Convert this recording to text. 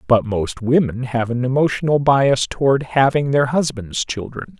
But most women have an emotional bias toward having their husband's children.